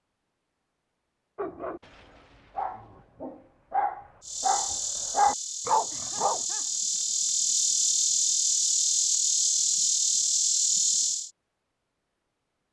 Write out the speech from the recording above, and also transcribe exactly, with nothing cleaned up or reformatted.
(no speech)